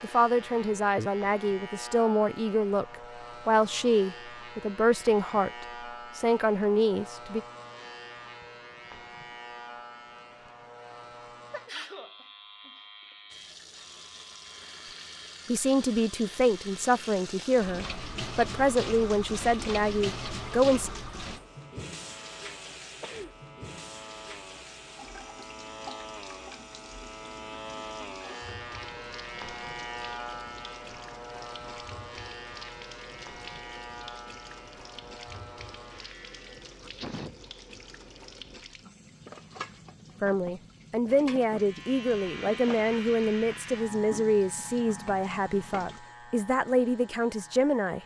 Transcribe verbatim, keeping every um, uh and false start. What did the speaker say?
The father turned his eyes on Maggie with a still more eager look, while she, with a bursting heart, sank on her knees to be... He seemed to be too faint and suffering to hear her, but presently when she said to Maggie, "Go and see..." firmly. And then he added eagerly, like a man who in the midst of his misery is seized by a happy thought, "Is that lady the Countess Gemini?"